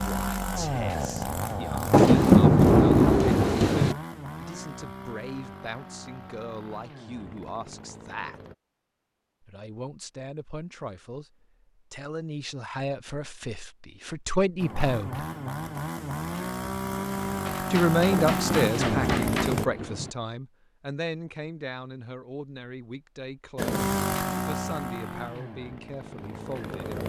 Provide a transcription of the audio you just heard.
Tess, the answer it isn't a brave, bouncing girl like you who asks that. But I won't stand upon trifles. Tell Annie she'll hire it for £50, for £20. She remained upstairs packing till breakfast time, and then came down in her ordinary weekday clothes, her Sunday apparel being carefully folded in